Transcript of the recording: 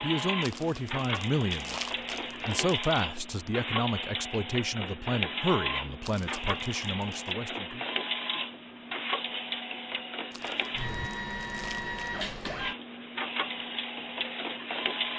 He is only 45 million. And so fast does the economic exploitation of the planet hurry on the planet's partition amongst the Western people.